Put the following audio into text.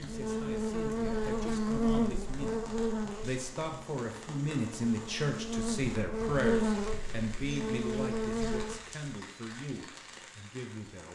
They stop for a few minutes in the church to say their prayers, and be like this wax candle for you and give you their